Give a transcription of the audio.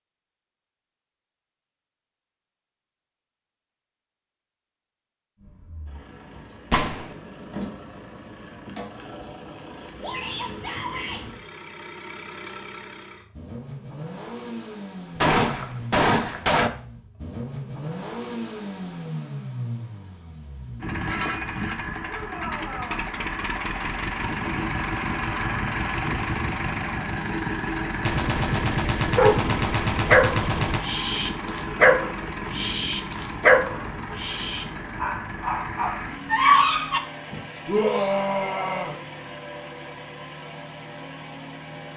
What are you doing?